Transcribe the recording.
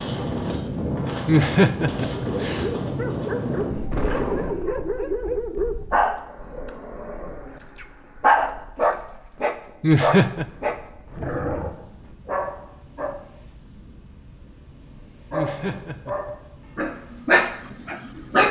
(no speech)